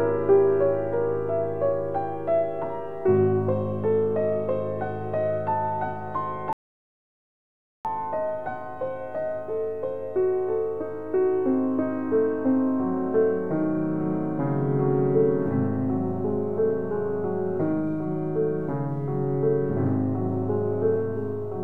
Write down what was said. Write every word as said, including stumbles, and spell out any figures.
(no speech)